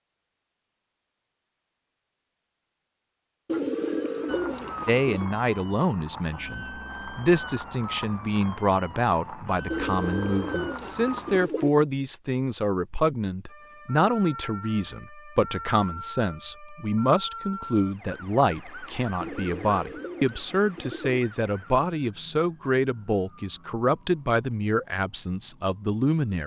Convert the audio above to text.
Day and night alone is mentioned, this distinction being brought about by the common movement. Since therefore these things are repugnant, not only to reason, but to common sense, we must conclude that light cannot be a body. It is absurd to say that a body of so great a bulk is corrupted by the mere absence of the luminary.